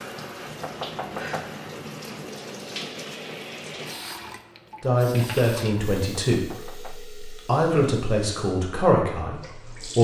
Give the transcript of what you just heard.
Died in 1322, either at a place called Korakai